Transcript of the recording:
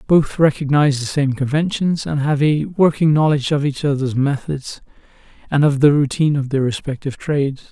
Both recognize the same conventions and have a working knowledge of each other's methods and of the routine of their respective trades.